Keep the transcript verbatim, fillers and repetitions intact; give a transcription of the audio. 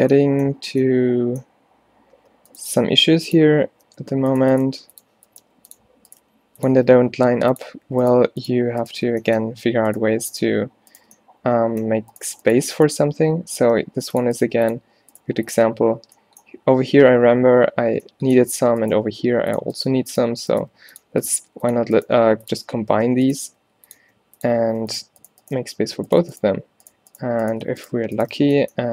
heading to some issues here at the moment. When they don't line up well, you have to again figure out ways to um, make space for something. So this one is again a good example. Over here I remember I needed some, and over here I also need some, so let's why not let, uh, just combine these and make space for both of them. And if we're lucky and